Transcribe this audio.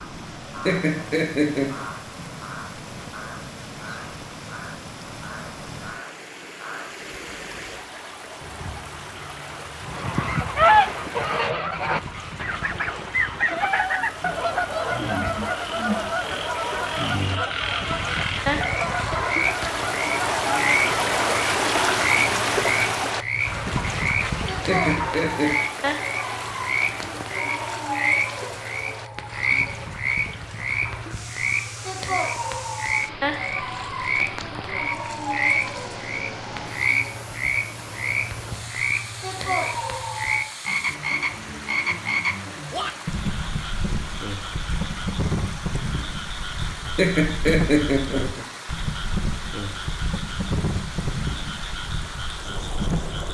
(no speech)